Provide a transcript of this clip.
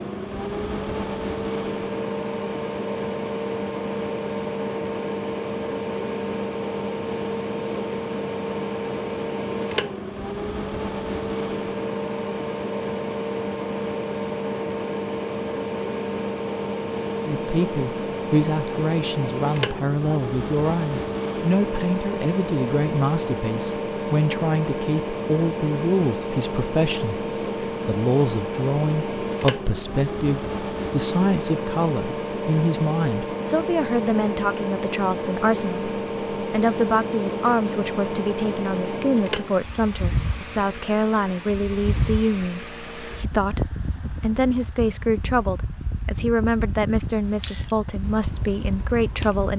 With people whose aspirations run parallel with your own. No painter ever did a great masterpiece when trying to keep all the rules of his profession, the laws of drawing, of perspective, the science of color, in his mind. Sylvia heard the men talking of the Charleston arsenal, and of the boxes of arms which were to be taken on the schooner to Fort Sumter, if South Carolina really leaves the Union, he thought, and then his face grew troubled, as he remembered that Mr. and Mrs. Fulton must be in great trouble